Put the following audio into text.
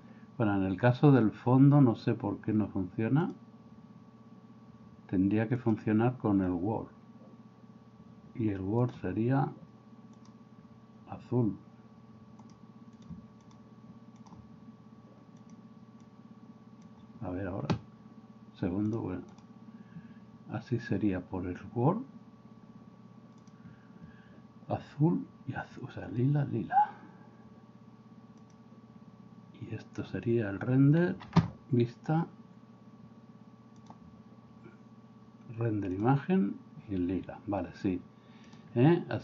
Bueno, en el caso del fondo no sé por qué no funciona. Tendría que funcionar con el Word. Y el Word sería azul. A ver ahora. Segundo, bueno. Así sería por el Word. Azul y azul, o sea, lila, lila. Y esto sería el render, vista, render imagen y lila. Vale, sí.